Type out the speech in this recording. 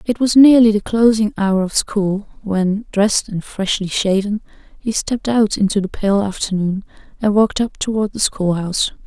It was nearly the closing hour of school when, dressed and freshly shaven, he stepped out into the pale afternoon and walked up toward the schoolhouse.